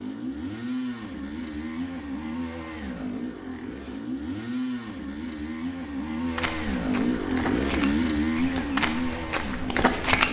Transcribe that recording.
(no speech)